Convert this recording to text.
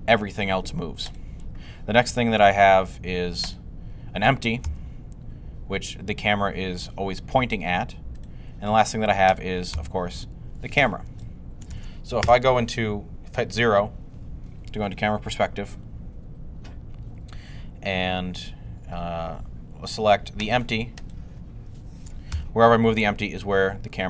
everything else moves. The next thing that I have is an empty, which the camera is always pointing at. And the last thing that I have is, of course, the camera. So if I go into, if I hit 0 to go into camera perspective, and select the empty, wherever I move the empty is where the camera